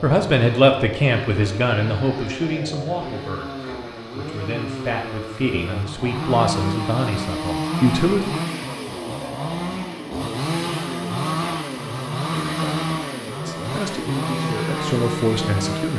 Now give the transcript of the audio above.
Her husband had left the camp with his gun in the hope of shooting some wattle birds, which were then fat with feeding on the sweet blossoms of the honeysuckle. Utility. External force and security.